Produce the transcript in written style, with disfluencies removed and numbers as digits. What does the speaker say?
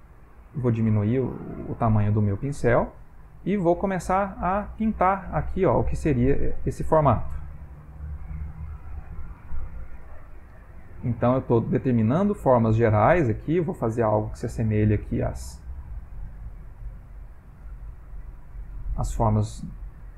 Vou diminuir o tamanho do meu pincel e vou começar a pintar aqui, ó, o que seria esse formato. Então eu estou determinando formas gerais aqui, vou fazer algo que se assemelhe aqui às formas